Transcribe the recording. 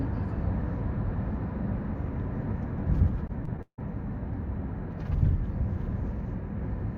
(no speech)